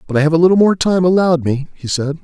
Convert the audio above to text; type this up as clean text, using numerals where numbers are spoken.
"But I have a little more time allowed me," he said.